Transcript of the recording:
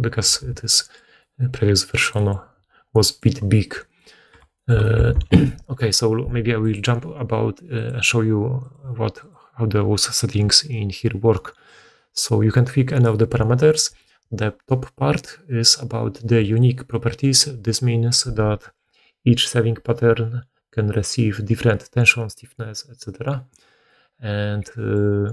because this previous version was a bit big. Okay, so maybe I will jump about and show you how those settings in here work. So you can tweak any of the parameters. The top part is about the unique properties. This means that each saving pattern can receive different tension, stiffness, etc. And